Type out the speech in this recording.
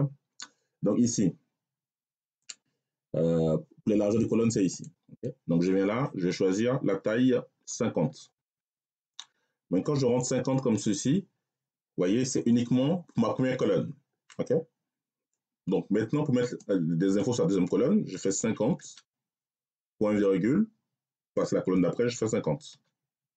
Donc ici, la largeur de colonne, c'est ici. Okay? Donc je viens là, je vais choisir la taille 50. Mais quand je rentre 50 comme ceci, vous voyez, c'est uniquement pour ma première colonne. Okay? Donc maintenant, pour mettre des infos sur la deuxième colonne, je fais 50, point virgule, passe la colonne d'après, je fais 50.